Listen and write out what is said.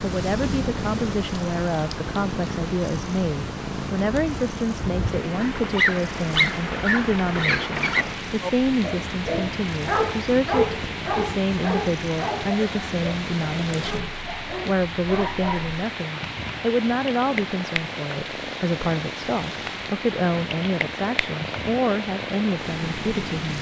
For whatever be the composition whereof the complex idea is made, whenever existence makes it one particular thing under any denomination, the same existence continues, preserves it the same individual under the same denomination; where if the little finger knew nothing, it would not at all be concerned for it, as a part of its stock, or could own any of its actions, or have any of them imputed to him.